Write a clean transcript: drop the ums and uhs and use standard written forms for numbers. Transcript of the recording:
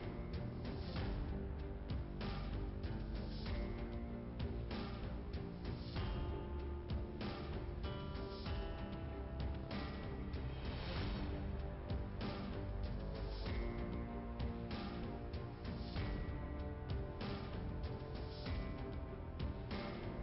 (no speech)